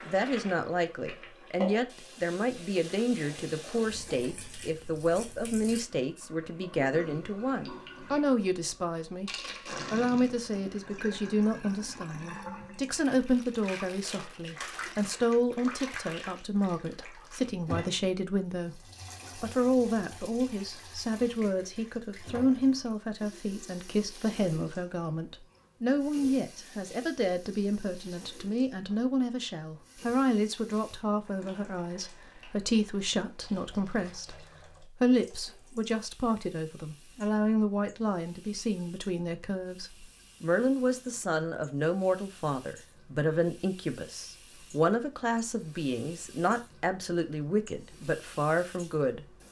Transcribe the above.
That is not likely, and yet there might be a danger to the poor state if the wealth of many states were to be gathered into one. I know you despise me. Allow me to say it is because you do not understand. Dixon opened the door very softly and stole on tiptoe up to Margaret, sitting by the shaded window. But for all that, for all his savage words, he could have thrown himself at her feet and kissed the hem of her garment. No one yet has ever dared to be impertinent to me, and no one ever shall. Her eyelids were dropped half over her eyes. Her teeth were shut, not compressed. Her lips were just parted over them, allowing the white line to be seen between their curves. Merlin was the son of no mortal father, but of an incubus, one of a class of beings not absolutely wicked, but far from good.